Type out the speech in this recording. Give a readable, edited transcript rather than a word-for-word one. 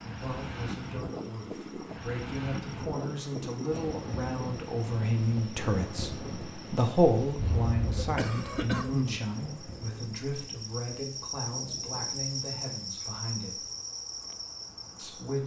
Above was a dirt roof, breaking at the corners into little round overhanging turrets, the whole lying silent in the moonshine, with a drift of ragged clouds blackening the heavens behind it.